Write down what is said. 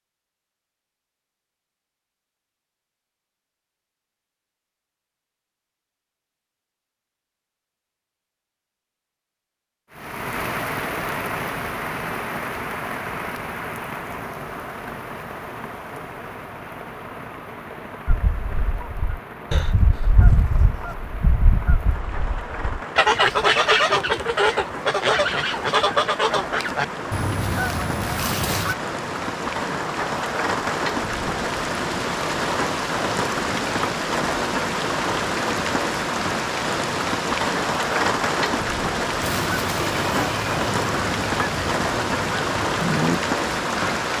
(no speech)